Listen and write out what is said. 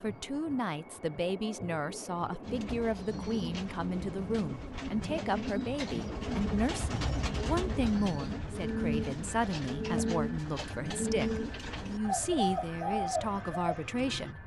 For 2 nights, the baby's nurse saw a figure of the queen come into the room and take up her baby and nurse it. "One thing more," said Craven suddenly as Wharton looked for his stick. "You see, there is talk of arbitration.